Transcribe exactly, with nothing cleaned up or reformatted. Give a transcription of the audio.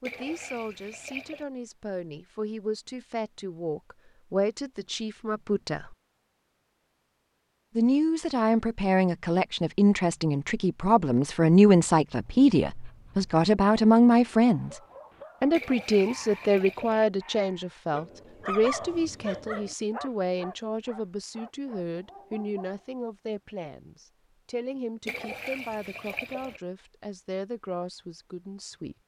With these soldiers seated on his pony, for he was too fat to walk, waited the chief Maputa. The news that I am preparing a collection of interesting and tricky problems for a new encyclopedia was got about among my friends. Under pretense that they required a change of felt, the rest of his cattle he sent away in charge of a Basotho herd who knew nothing of their plans, telling him to keep them by the crocodile drift as there the grass was good and sweet.